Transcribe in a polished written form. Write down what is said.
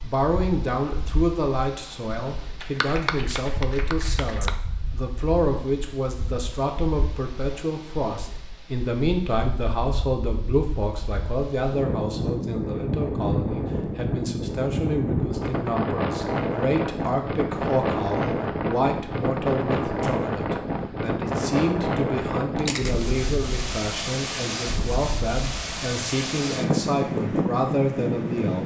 Burrowing down through the light soil, he dug himself a little cellar, the floor of which was the stratum of perpetual frost. In the meantime the household of Blue Fox, like all the other households in the little colony, had been substantially reduced in numbers. A great Arctic hawk owl, white mottled with chocolate, and it seemed to be hunting in a leisurely fashion, as if well fed and seeking excitement rather than a meal.